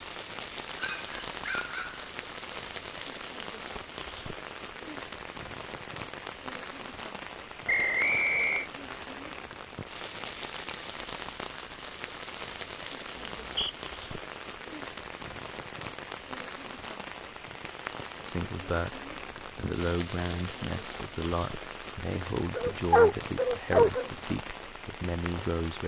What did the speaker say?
Single bird, and the low grand nest of the lark may hold the joy that is the herald defeat of many rose